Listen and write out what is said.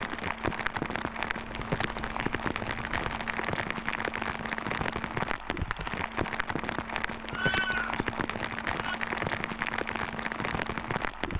(no speech)